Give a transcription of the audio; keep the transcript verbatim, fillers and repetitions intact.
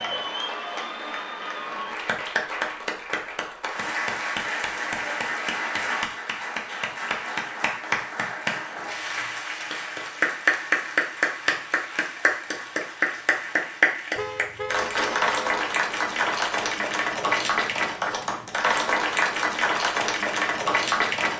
(no speech)